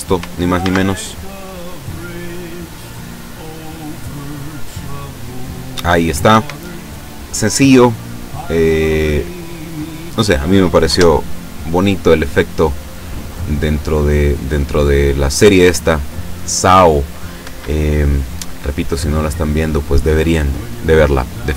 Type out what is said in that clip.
Esto, ni más ni menos. Ahí está. Sencillo. No sé, a mí me pareció bonito el efecto dentro de la serie esta, Sao. Repito, si no la están viendo, pues deberían de verla.